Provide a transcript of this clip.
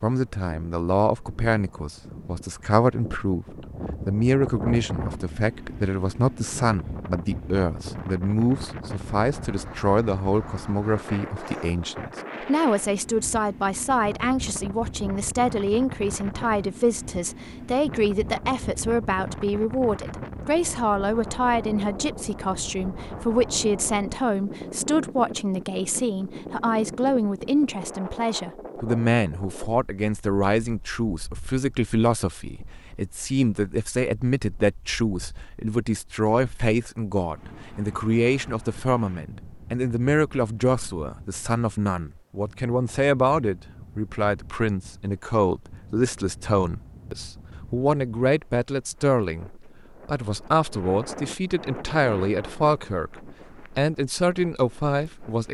From the time the law of Copernicus was discovered and proved, the mere recognition of the fact that it was not the sun but the earth that moves sufficed to destroy the whole cosmography of the ancients. Now, as they stood side by side, anxiously watching the steadily increasing tide of visitors, they agreed that their efforts were about to be rewarded. Grace Harlow, attired in her gypsy costume, for which she had sent home, stood watching the gay scene, her eyes glowing with interest and pleasure. To the men who fought against the rising truths of physical philosophy, it seemed that if they admitted that truth, it would destroy faith in God, in the creation of the firmament, and in the miracle of Joshua, the son of Nun. "What can one say about it?" replied the prince in a cold, listless tone. "Who won a great battle at Stirling, but was afterwards defeated entirely at Falkirk, and in 1305 was